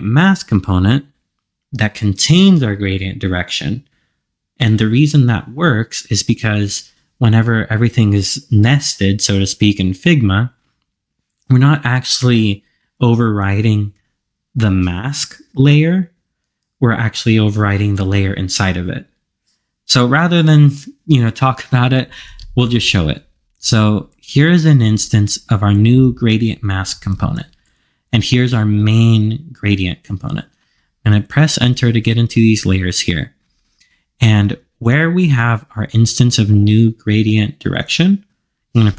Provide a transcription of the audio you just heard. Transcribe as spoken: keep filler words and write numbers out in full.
mass component that contains our gradient direction. And the reason that works is because whenever everything is nested, so to speak, in Figma, we're not actually overriding the mask layer. We're actually overriding the layer inside of it. So rather than, you know, talk about it, we'll just show it. So here's an instance of our new gradient mask component. And here's our main gradient component. And I press enter to get into these layers here. And where we have our instance of new gradient direction, I'm going to